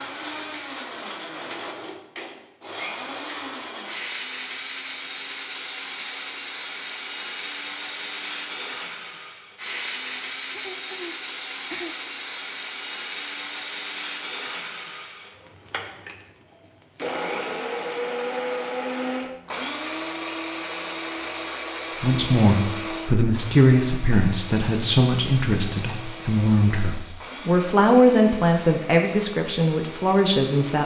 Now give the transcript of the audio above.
Once more, for the mysterious appearance that had so much interested and warmed her. Were flowers and plants of every description with flourishes in South